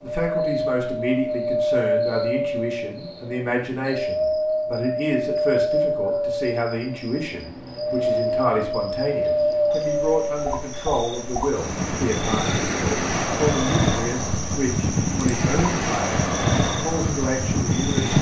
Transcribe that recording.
The faculties most immediately concerned are the intuition and the imagination, but it is at first difficult to see how the intuition, which is entirely spontaneous, can be brought under the control of the will to be a part of itself, or the nucleus which, on its own part, calls into action the universal